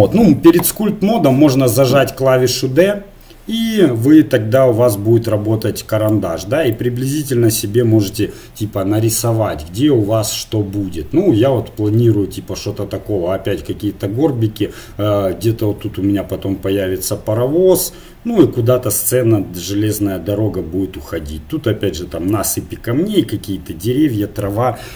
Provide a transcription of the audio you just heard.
Вот, ну, перед скульпт-модом можно зажать клавишу D, и вы тогда у вас будет работать карандаш, да, и приблизительно себе можете типа нарисовать, где у вас что будет. Ну, я вот планирую типа что-то такого, опять какие-то горбики, где-то вот тут у меня потом появится паровоз, ну и куда-то сцена, железная дорога будет уходить. Тут опять же там насыпи камней, какие-то деревья, трава.